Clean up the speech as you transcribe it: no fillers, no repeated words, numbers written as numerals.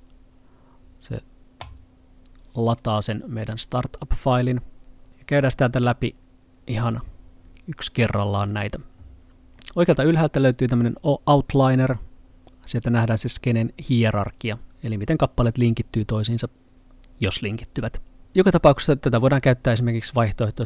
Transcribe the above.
Se lataa sen meidän startup-failin. Ja käydään täältä läpi ihan yksi kerrallaan näitä. Oikealta ylhäältä löytyy tämmöinen outliner. Sieltä nähdään se skenen hierarkia, eli miten kappaleet linkittyy toisiinsa, jos linkittyvät. Joka tapauksessa tätä voidaan käyttää esimerkiksi vaihtoehtoisesti